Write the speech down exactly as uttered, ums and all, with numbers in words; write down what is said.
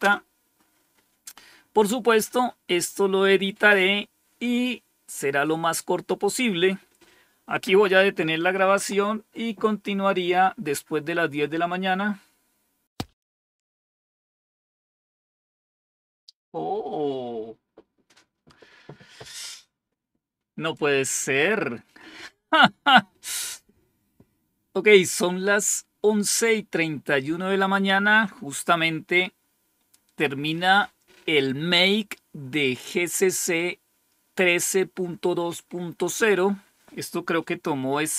perfecta. Por supuesto, esto lo editaré y será lo más corto posible. Aquí voy a detener la grabación y continuaría después de las diez de la mañana. Oh, no puede ser. Ok, son las once y treinta y uno de la mañana. Justamente termina el make de G C C trece punto dos punto cero. Esto creo que tomó es